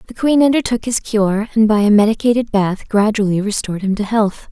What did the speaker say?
The queen undertook his cure and by a medicated bath gradually restored him to health.